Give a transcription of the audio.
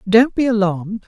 Don't be alarmed.